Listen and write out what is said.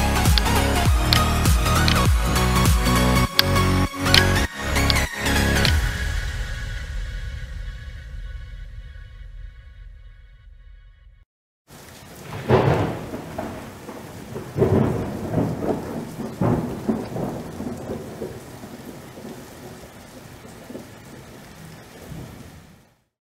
(no speech)